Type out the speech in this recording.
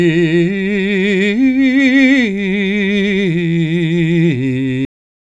(no speech)